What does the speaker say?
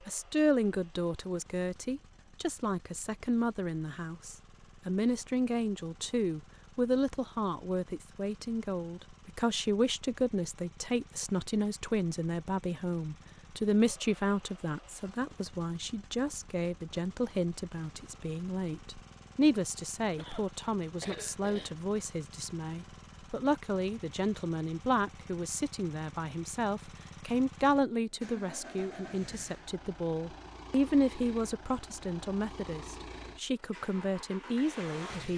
A sterling good daughter was Gertie, just like a second mother in the house. A ministering angel, too, with a little heart worth its weight in gold, because she wished to goodness they'd take the snotty-nosed twins and their babby home, to the mischief out of that, so that was why she just gave a gentle hint about its being late. Needless to say, poor Tommy was not slow to voice his dismay, but luckily the gentleman in black, who was sitting there by himself, came gallantly to the rescue and intercepted the ball. Even if he was a Protestant or Methodist, she could convert him easily if he